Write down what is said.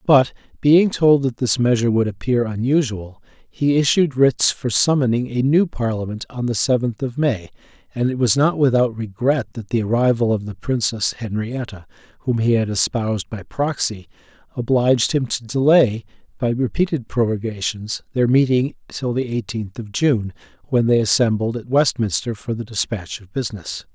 But, being told that this measure would appear unusual, he issued writs for summoning a new Parliament on the 7th of May, and it was not without regret that the arrival of the Princess Henrietta, whom he had espoused by proxy, obliged him to delay, by repeated prorogations, their meeting till the 18th of June, when they assembled at Westminster for the dispatch of business.